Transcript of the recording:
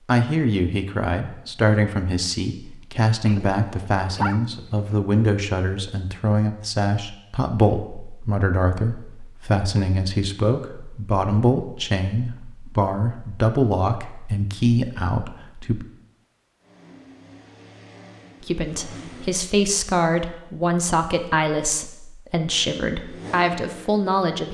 "I hear you," he cried, starting from his seat, casting back the fastenings of the window shutters and throwing up the sash. "Top bolt," muttered Arthur, fastening as he spoke. "Bottom bolt, chain, bar, double lock, and key out to..." Cupid, his face scarred, one socket eyeless, and shivered. I have full knowledge of